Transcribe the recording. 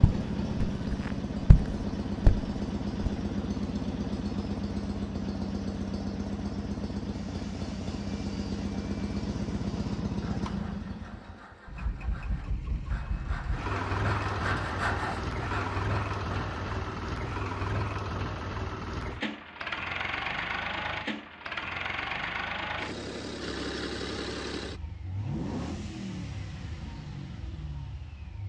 (no speech)